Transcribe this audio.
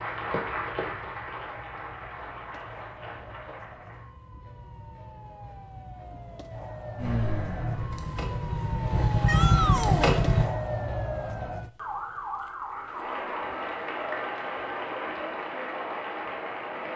(no speech)